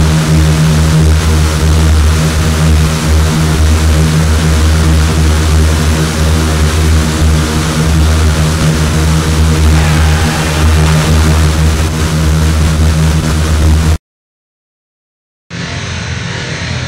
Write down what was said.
(no speech)